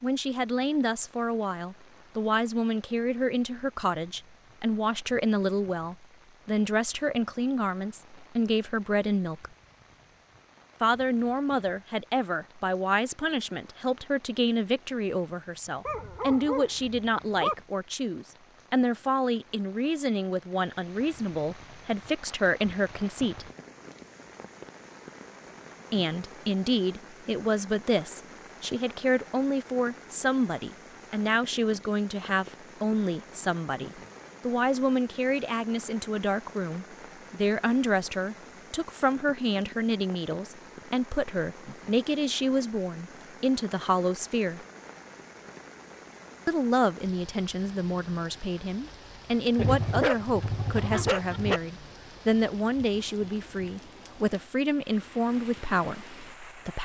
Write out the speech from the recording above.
When she had lain thus for a while, the wise woman carried her into her cottage, and washed her in the little well, then dressed her in clean garments, and gave her bread and milk. Father nor mother had ever, by wise punishment, helped her to gain a victory over herself, and do what she did not like or choose, and their folly in reasoning with one unreasonable had fixed her in her conceit. And, indeed, it was but this: she had cared only for somebody, and now she was going to have only somebody. The wise woman carried Agnes into a dark room, there undressed her, took from her hand her knitting needles, and put her, naked as she was born, into the hollow sphere. Little love in the attentions the Mortimers paid him, and in what other hope could Hester have married than that one day she would be free, with a freedom informed with power,